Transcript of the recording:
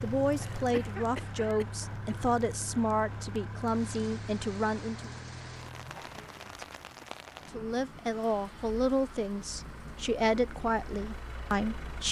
The boys played rough jokes and thought it smart to be clumsy and to run into to live at all for little things, she added quietly.